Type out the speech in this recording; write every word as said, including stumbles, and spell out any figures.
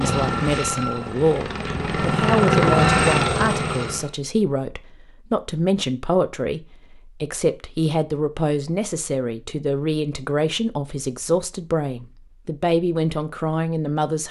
like medicine or law. But how was a man to write articles such as he wrote, not to mention poetry, except he had the repose necessary to the reintegration of his exhausted brain? The baby went on crying in the mother's